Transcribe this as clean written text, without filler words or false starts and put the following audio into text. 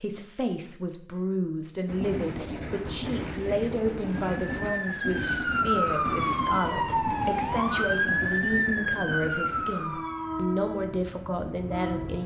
His face was bruised and livid, the cheek laid open by the bronze was smeared with scarlet, accentuating the leaden color of his skin. No more difficult than that of any